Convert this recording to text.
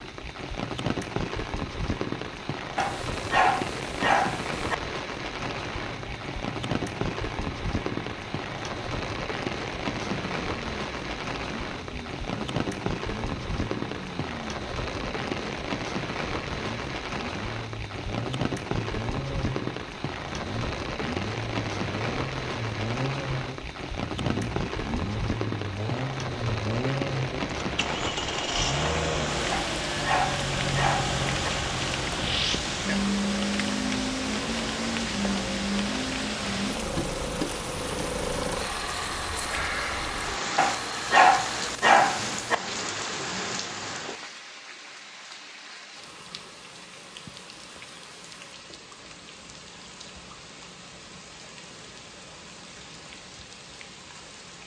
(no speech)